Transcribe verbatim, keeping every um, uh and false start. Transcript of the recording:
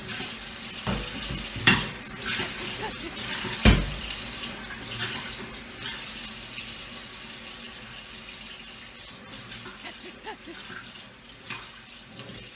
(no speech)